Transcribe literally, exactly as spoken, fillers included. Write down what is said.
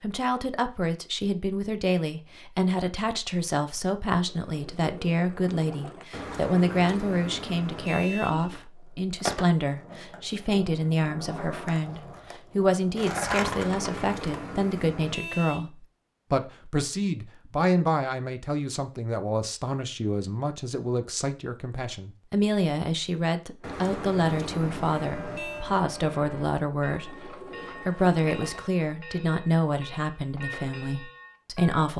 From childhood upwards she had been with her daily, and had attached herself so passionately to that dear good lady, that when the grand barouche came to carry her off into splendour, she fainted in the arms of her friend, who was indeed scarcely less affected than the good-natured girl. But proceed. By and by I may tell you something that will astonish you as much as it will excite your compassion. Amelia, as she read out the letter to her father, paused over the latter word. Her brother, it was clear, did not know what had happened in the family. An awful